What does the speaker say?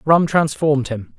Rum transformed him.